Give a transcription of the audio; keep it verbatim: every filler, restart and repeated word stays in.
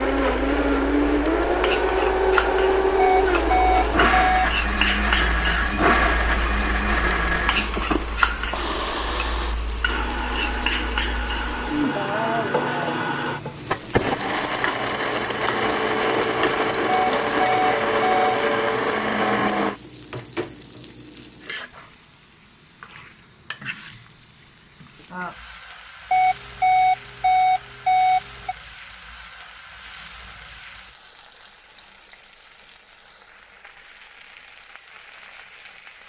Up.